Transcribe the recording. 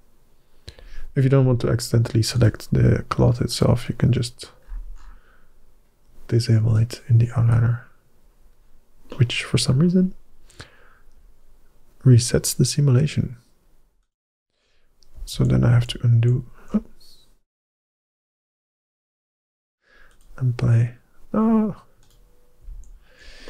If you don't want to accidentally select the cloth itself, you can just disable it in the outliner, which for some reason resets the simulation. So then I have to undo and play. Oh,